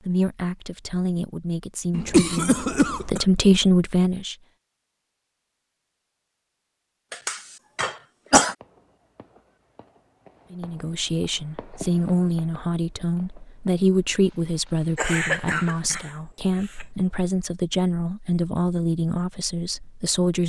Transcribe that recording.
The mere act of telling it would make it seem trivial. The temptation would vanish. Any negotiation, saying only in a haughty tone that he would treat with his brother Peter at Moscow camp, in presence of the general and of all the leading officers. The soldiers